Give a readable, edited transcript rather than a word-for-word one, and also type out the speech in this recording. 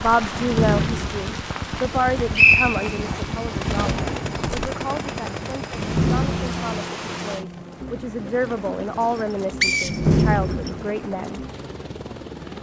Bob's juvenile history, so far as it has come under Mr. Culliver's knowledge, was recalled with that sense of astonishing promise of display, which is observable in all reminiscences of childhood of great men.